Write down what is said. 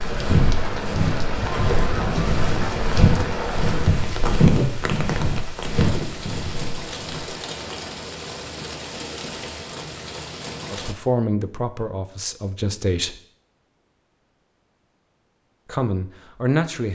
or performing the proper office of gestate. Common or naturally